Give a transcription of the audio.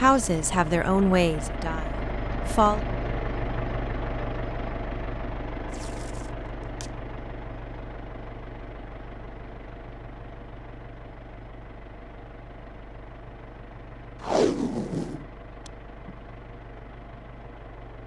Houses have their own ways of dying. Fall.